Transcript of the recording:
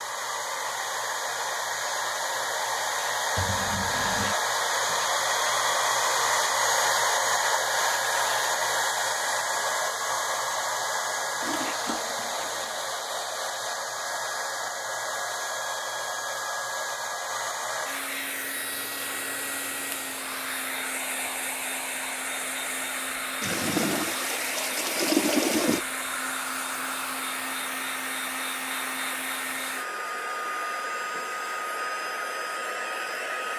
(no speech)